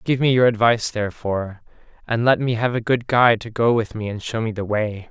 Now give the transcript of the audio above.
Give me your advice, therefore, and let me have a good guide to go with me and show me the way.